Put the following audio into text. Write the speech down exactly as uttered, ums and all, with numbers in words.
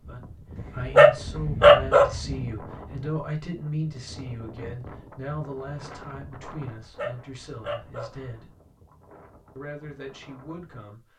But I am so glad to see you, and though I didn't mean to see you again, now the last tie between us and Drusilla is dead. Rather that she would come,